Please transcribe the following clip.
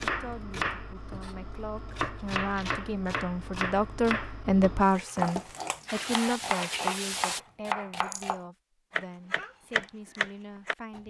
told me to put on my cloak and run to Gimbleton for the doctor and the parson. I could not trust the use of every video of them, said Miss Molina, finding